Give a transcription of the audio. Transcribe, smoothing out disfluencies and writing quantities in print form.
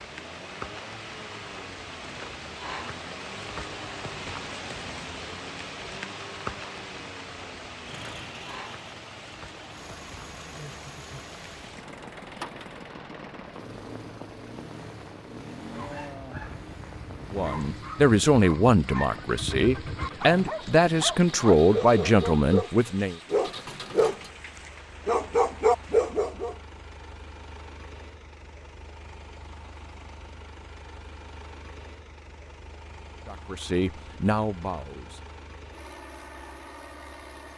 There is only one democracy, and that is controlled by gentlemen with names. Democracy now bows.